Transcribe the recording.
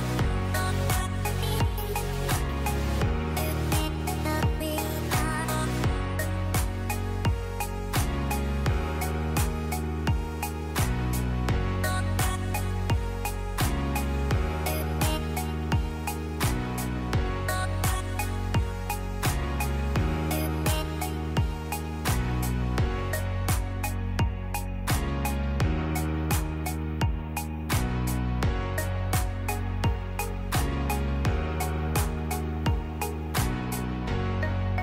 (no speech)